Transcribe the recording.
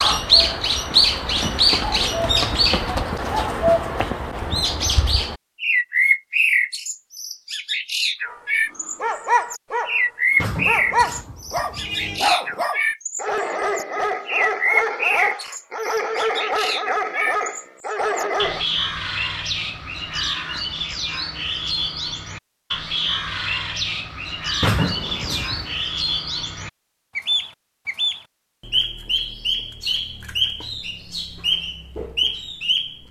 (no speech)